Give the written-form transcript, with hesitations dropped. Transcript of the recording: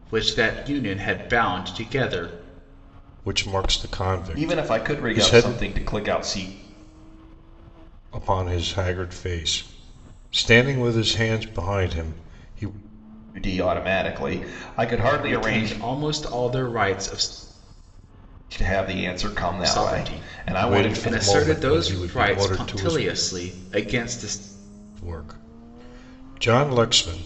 which that union had bound together. Which marks the convict. Even if I could rig up something to click out seat. Upon his haggard face. Standing with his hands behind him, he automatically. I could hardly arrange almost all their rights of to have the answer come that sovereignty. Way. And I waited for and asserted those rights punctiliously against this work. John Lexman